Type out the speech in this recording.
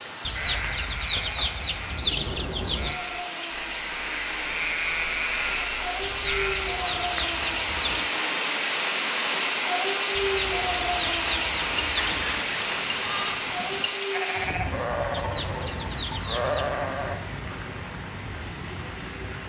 (no speech)